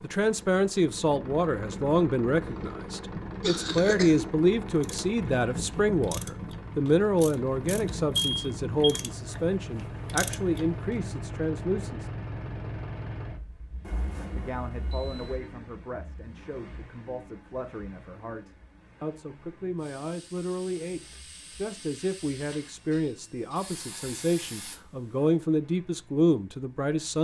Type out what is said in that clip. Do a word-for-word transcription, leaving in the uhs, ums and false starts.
The transparency of salt water has long been recognized. Its clarity is believed to exceed that of spring water. The mineral and organic substances it holds in suspension actually increase its translucency. The gown had fallen away from her breast and showed the convulsive fluttering of her heart. Out so quickly my eyes literally ached, just as if we had experienced the opposite sensation of going from the deepest gloom to the brightest sun.